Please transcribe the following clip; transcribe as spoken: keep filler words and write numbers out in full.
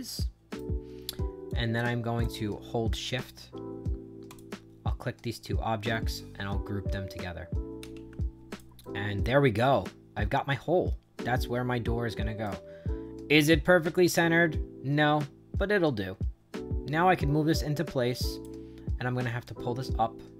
And then I'm going to hold shift. I'll click these two objects and I'll group them together. And there we go. I've got my hole. That's where my door is going to go. Is it perfectly centered? No, but it'll do. Now I can move this into place and I'm going to have to pull this up